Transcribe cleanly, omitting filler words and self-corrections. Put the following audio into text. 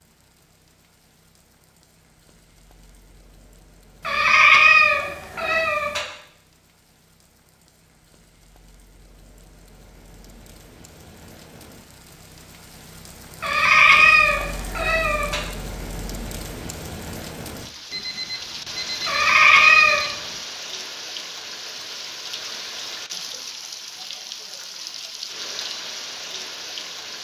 (no speech)